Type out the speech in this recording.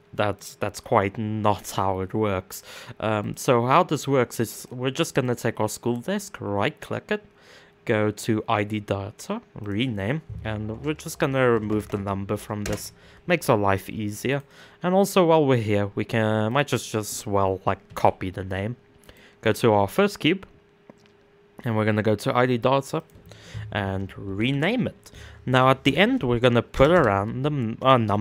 that's quite not how it works. So how this works is we're just gonna take our school disk, right click it, go to ID data, rename, and we're just gonna remove the number from this. Makes our life easier. And also while we're here, we might just well like copy the name. Go to our first cube, and we're gonna go to ID data and rename it. Now at the end we're gonna put a random number